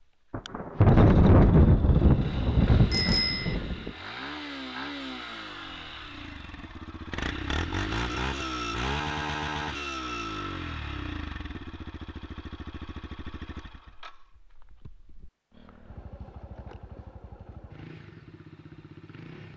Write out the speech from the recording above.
(no speech)